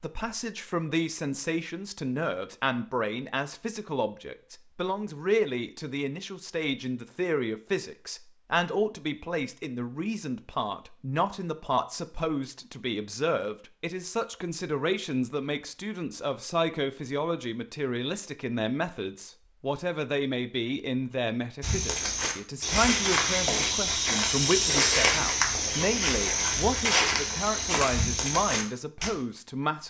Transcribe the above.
The passage from these sensations to nerves and brain as physical objects belongs really to the initial stage in the theory of physics, and ought to be placed in the reasoned part, not in the part supposed to be observed. It is such considerations that make students of psychophysiology materialistic in their methods, whatever they may be in their metaphysics. It is time to return to the question from which we set out, namely, what is it that characterizes mind as opposed to matter?